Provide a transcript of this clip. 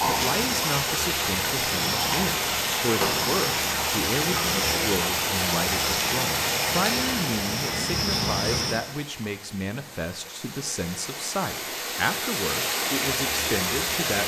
But light is not the substantial form of air. For if it were, the air would be destroyed and light is withdrawn. Primary meaning, it signifies that which makes manifest to the sense of sight. Afterwards, it was extended to that